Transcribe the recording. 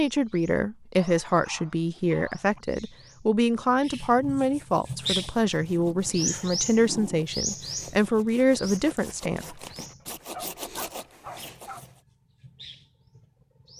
Natured reader, if his heart should be here affected, will be inclined to pardon many faults for the pleasure he will receive from a tender sensation, and for readers of a different stamp,